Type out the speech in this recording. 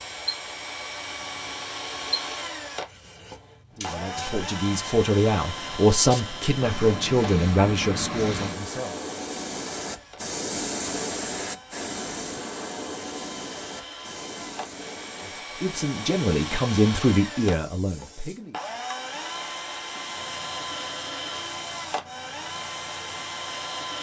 Portuguese Porto Real, or some kidnapper of children and ravisher of squaws like himself. Ibsen generally comes in through the ear alone. Pygmy.